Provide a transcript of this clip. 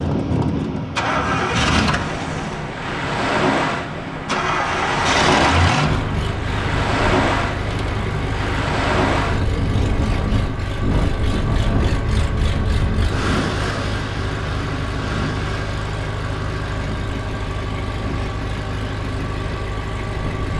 (no speech)